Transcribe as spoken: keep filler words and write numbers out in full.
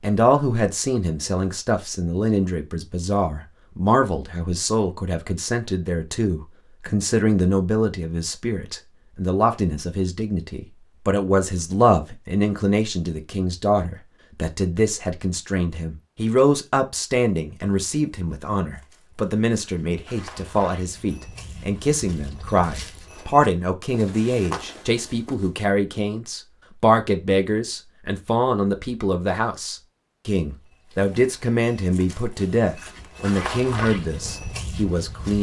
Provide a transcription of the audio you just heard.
And all who had seen him selling stuffs in the linen-draper's bazaar marveled how his soul could have consented thereto, considering the nobility of his spirit and the loftiness of his dignity. But it was his love and inclination to the king's daughter that to this had constrained him. He rose up standing and received him with honor. But the minister made haste to fall at his feet, and kissing them, cried, "Pardon, O king of the age! Chase people who carry canes, bark at beggars, and fawn on the people of the house. King, thou didst command him be put to death." When the king heard this, he was clean